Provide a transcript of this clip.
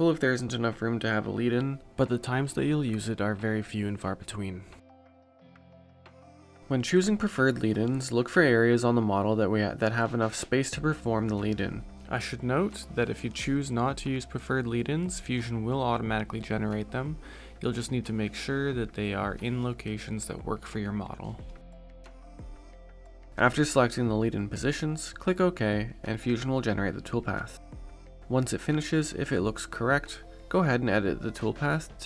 if there isn't enough room to have a lead-in, but the times that you'll use it are very few and far between. When choosing preferred lead-ins, look for areas on the model that have enough space to perform the lead-in. I should note that if you choose not to use preferred lead-ins, Fusion will automatically generate them. You'll just need to make sure that they are in locations that work for your model. After selecting the lead-in positions, click OK and Fusion will generate the toolpath. Once it finishes, if it looks correct, go ahead and edit the toolpath